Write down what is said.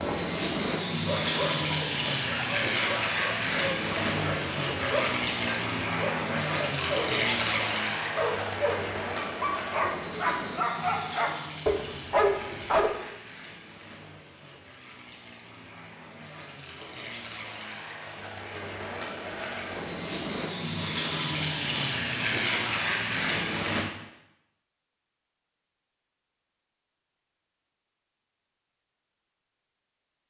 (no speech)